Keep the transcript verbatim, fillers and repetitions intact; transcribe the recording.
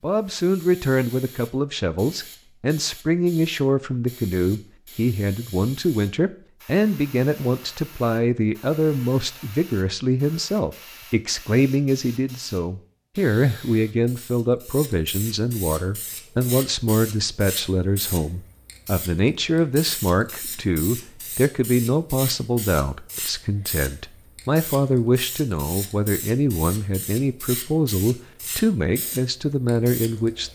Bob soon returned with a couple of shovels, and springing ashore from the canoe, he handed one to Winter, and began at once to ply the other most vigorously himself, exclaiming as he did so, "Here we again filled up provisions and water, and once more dispatched letters home. Of the nature of this mark, too, there could be no possible doubt, it's content. My father wished to know whether any one had any proposal to make as to the manner in which